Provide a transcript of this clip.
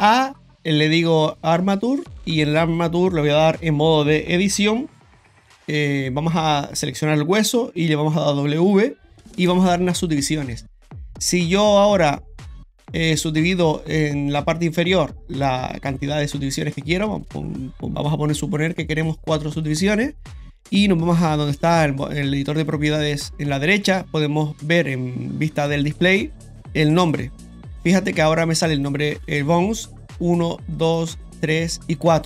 A, le digo Armature y en el Armature le voy a dar en modo de edición. Vamos a seleccionar el hueso y le vamos a dar W y vamos a dar unas subdivisiones. Si yo ahora subdivido en la parte inferior la cantidad de subdivisiones que quiero, vamos a suponer que queremos 4 subdivisiones y nos vamos a donde está el editor de propiedades en la derecha. Podemos ver en vista del display el nombre. Fíjate que ahora me sale el nombre Bones 1, 2, 3 y 4.